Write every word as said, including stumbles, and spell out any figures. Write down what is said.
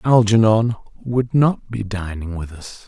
Algernon would not be dining with us.